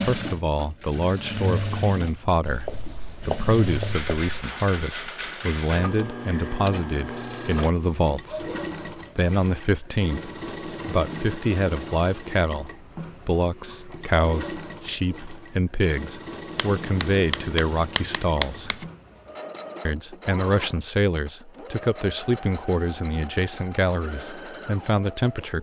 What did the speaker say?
First of all, the large store of corn and fodder, the produce of the recent harvest, was landed and deposited in one of the vaults. Then on the 15th, about 50 head of live cattle, bullocks, cows, sheep, and pigs, were conveyed to their rocky stalls. And the Russian sailors took up their sleeping quarters in the adjacent galleries and found the temperature